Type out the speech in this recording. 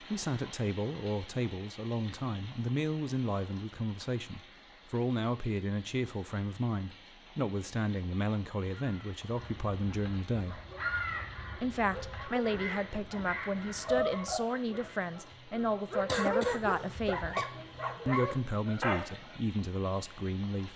We sat at table, or tables, a long time, and the meal was enlivened with conversation, for all now appeared in a cheerful frame of mind, notwithstanding the melancholy event which had occupied them during the day. In fact, my lady had picked him up when he stood in sore need of friends, and Oglethorpe never forgot a favour. Hunger compelled me to eat it, even to the last green leaf.